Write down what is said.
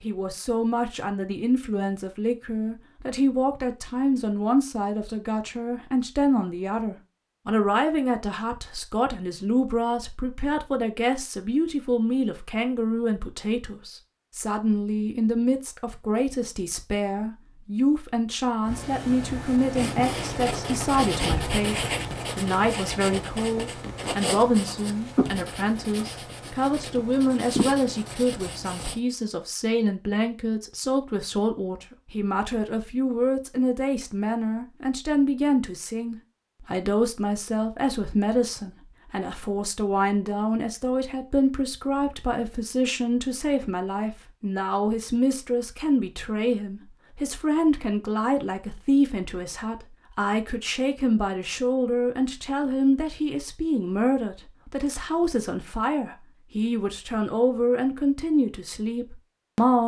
He was so much under the influence of liquor that he walked at times on one side of the gutter and then on the other. On arriving at the hut, Scott and his lubras prepared for their guests a beautiful meal of kangaroo and potatoes. Suddenly, in the midst of greatest despair, youth and chance led me to commit an act that decided my fate. The night was very cold, and Robinson, an apprentice, covered the women as well as he could with some pieces of sail and blankets soaked with salt water. He muttered a few words in a dazed manner and then began to sing. I dosed myself as with medicine, and I forced the wine down as though it had been prescribed by a physician to save my life. Now his mistress can betray him. His friend can glide like a thief into his hut. I could shake him by the shoulder and tell him that he is being murdered, that his house is on fire. He would turn over and continue to sleep. Mom